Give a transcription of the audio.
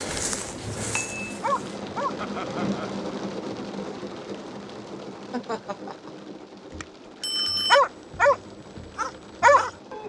(no speech)